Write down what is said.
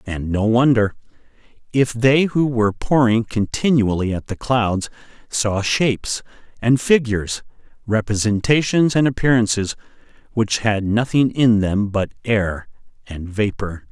And no wonder. If they who were poring continually at the clouds saw shapes and figures, representations and appearances, which had nothing in them but air and vapor.